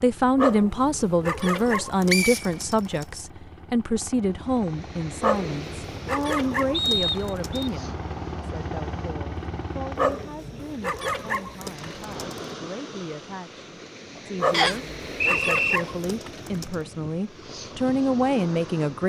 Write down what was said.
They found it impossible to converse on indifferent subjects and proceeded home in silence. "I am greatly of your opinion," said Belcour, "for he has been at some time past greatly attached." "See here," he said cheerfully, impersonally, turning away and making a great